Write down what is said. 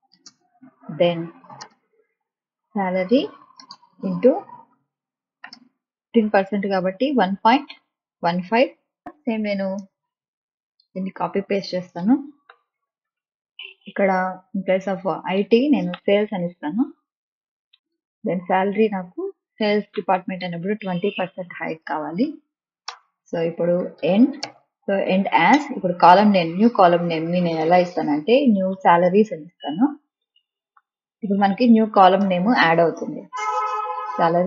then salary into 15% కాబట్టి 1.15. Same నేను దీన్ని కాపీ పేస్ట్ చేస్తాను. ఇక్కడ ఇన్ ప్లేస్ ఆఫ్ ఐటీ నేను సేల్స్ అని ఇస్తాను. దెన్ శాలరీ నాకు సేల్స్ డిపార్ట్మెంట్ అన్నప్పుడు 20% హైక్ కావాలి. సో ఇప్పుడు ఎండ్ యాజ్ ఇప్పుడు column name new column name ని నేను ఎలా ఇస్తానంటే న్యూ సాలరీస్ అని ఇస్తాను. ఇప్పుడు మనకి న్యూ కాలమ్ నేమ్ యాడ్ అవుతుంది. సాలరీ